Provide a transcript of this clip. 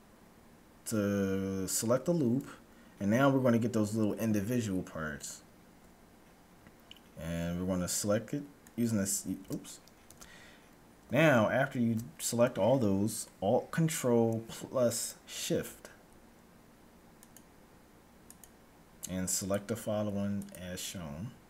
to select the loop, and now we're going to get those little individual parts, and we're going to select it using this. Oops. Now after you select all those, Alt Control plus Shift, and select the following as shown.